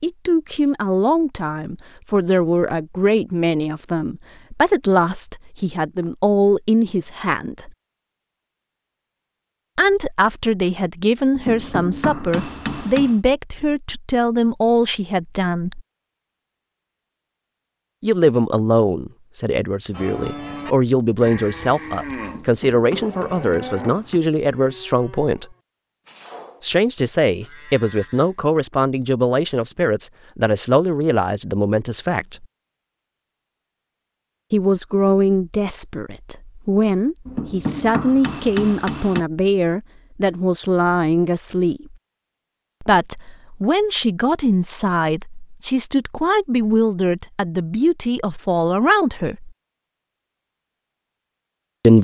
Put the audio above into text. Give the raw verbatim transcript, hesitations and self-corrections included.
It took him a long time, for there were a great many of them, but at last he had them all in his hand. And after they had given her some supper, they begged her to tell them all she had done. "You leave them alone," said Edward severely, "or you'll be blamed yourself up." Consideration for others was not usually Edward's strong point. Strange to say, it was with no corresponding jubilation of spirits that I slowly realized the momentous fact. He was growing desperate when he suddenly came upon a bear that was lying asleep. But when she got inside, she stood quite bewildered at the beauty of all around her.